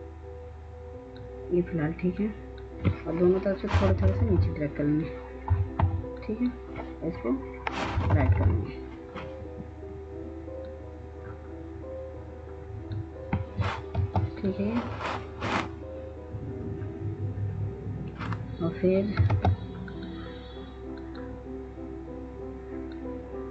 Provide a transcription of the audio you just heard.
ये फिलहाल ठीक है, और दोनों तरफ से थोड़ा थोड़ा सा नीचे ड्रैग कर लेंगे। ठीक है, इसको राइट करेंगे। ठीक है, और फिर